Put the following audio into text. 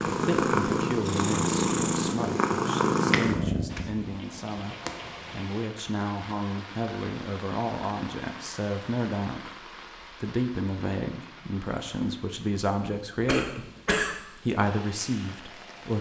thick and peculiar mist of smoke which distinguishes the Indian summer, and which now hung heavily over all objects, served, no doubt, to deepen the vague impressions which these objects created. He either received